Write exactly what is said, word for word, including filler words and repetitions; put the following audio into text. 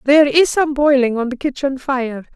There is some boiling on the kitchen fire.